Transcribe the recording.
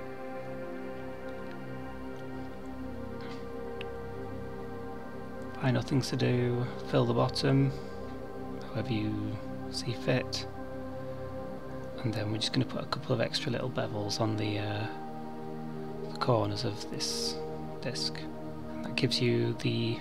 Find other things to do, fill the bottom, however you see fit. And then we're just going to put a couple of extra little bevels on the corners of this disc. And that gives you the